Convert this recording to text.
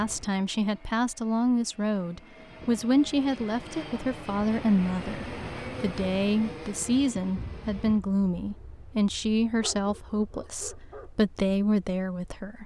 Last time she had passed along this road was when she had left it with her father and mother. The day, the season, had been gloomy, and she herself hopeless, but they were there with her.